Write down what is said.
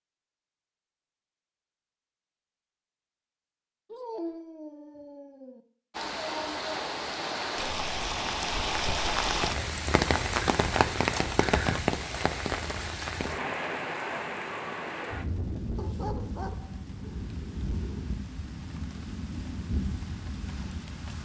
(no speech)